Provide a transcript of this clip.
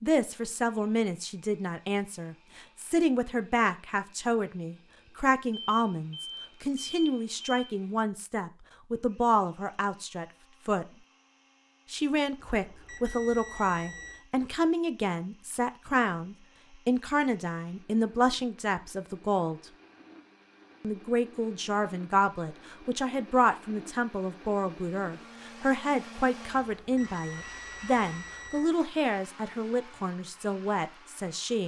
This for several minutes she did not answer, sitting with her back half toward me, cracking almonds, continually striking one step with the ball of her outstretched foot. She ran quick, with a little cry, and coming again, sat crowned, incarnadine in the blushing depths of the gold. The great gold Jarvan goblet, which I had brought from the temple of Borobudur, her head quite covered in by it. Then, the little hairs at her lip corners still wet, says she,